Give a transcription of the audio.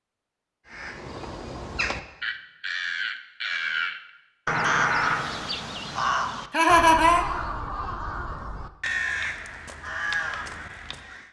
(no speech)